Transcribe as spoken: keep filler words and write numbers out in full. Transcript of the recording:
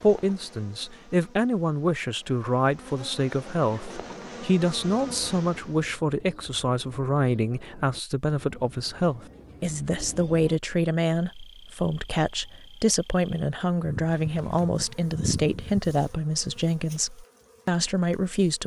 For instance, if anyone wishes to ride for the sake of health, he does not so much wish for the exercise of riding as the benefit of his health. "Is this the way to treat a man?" foamed Ketch, disappointment and hunger driving him almost into the state hinted at by Missus Jenkins. Master might refuse to